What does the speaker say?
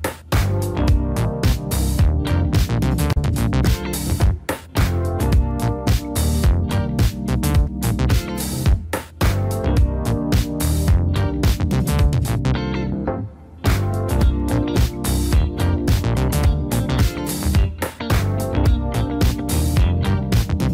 (no speech)